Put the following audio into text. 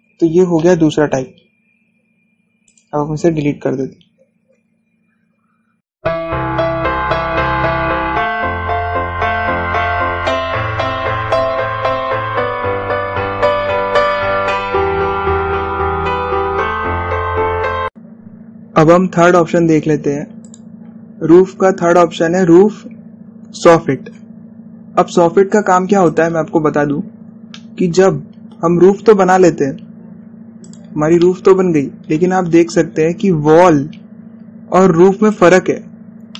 तो ये हो गया दूसरा टाइप। अब हम इसे डिलीट कर देते हैं। अब हम थर्ड ऑप्शन देख लेते हैं। रूफ का थर्ड ऑप्शन है रूफ सॉफिट। अब सॉफिट का काम क्या होता है मैं आपको बता दूं कि जब हम रूफ तो बना लेते हैं, हमारी रूफ तो बन गई, लेकिन आप देख सकते हैं कि वॉल और रूफ में फर्क है।